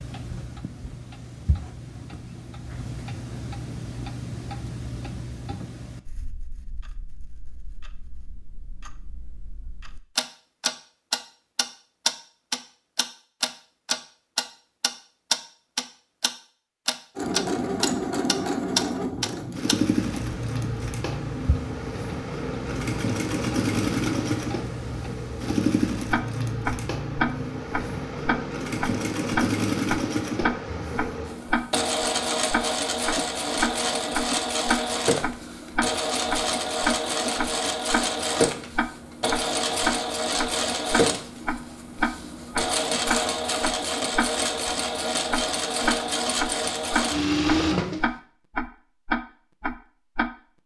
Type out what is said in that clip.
(no speech)